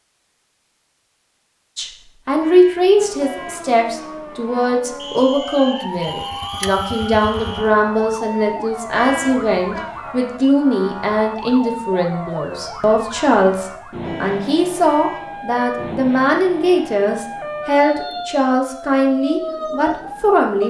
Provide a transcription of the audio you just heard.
and retraced his steps towards Overcombed Mill, knocking down the brambles and nettles as he went with gloomy and indifferent blows of Charles, and he saw that the man in gaiters held Charles kindly but firmly